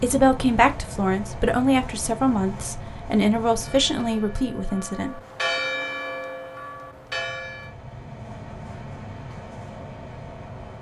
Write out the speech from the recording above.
Isabelle came back to Florence, but only after several months, an interval sufficiently replete with incident.